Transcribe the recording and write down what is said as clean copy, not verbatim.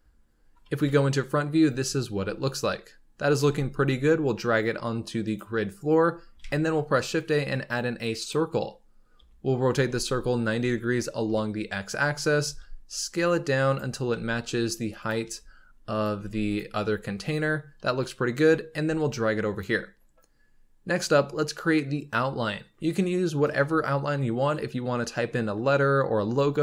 If we go into front view, this is what it looks like. That is looking pretty good. We'll drag it onto the grid floor, and then we'll press Shift A and add in a circle. We'll rotate the circle 90 degrees along the x-axis, scale it down until it matches the height of the other container. That looks pretty good, and then we'll drag it over here. Next up, let's create the outline. You can use whatever outline you want. If you want to type in a letter or a logo,